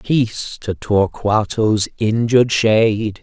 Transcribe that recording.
Peace to Torquato's injured shade.